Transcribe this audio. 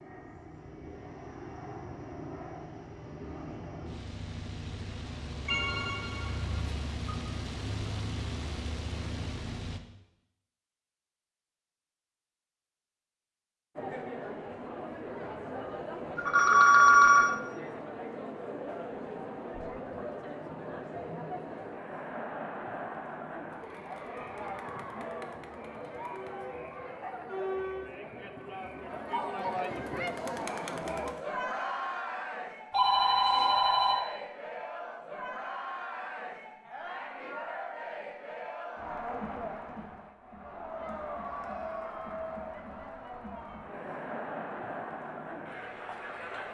(no speech)